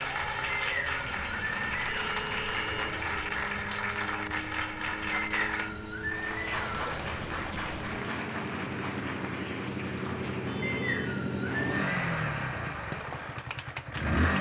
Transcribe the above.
(no speech)